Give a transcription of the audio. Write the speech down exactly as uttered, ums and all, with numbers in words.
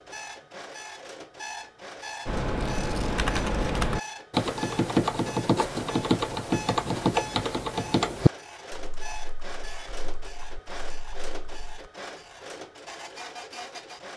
(no speech)